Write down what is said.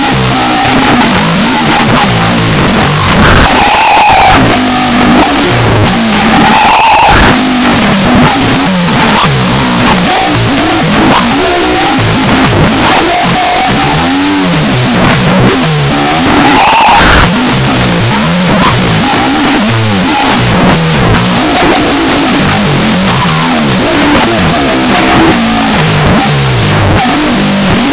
(no speech)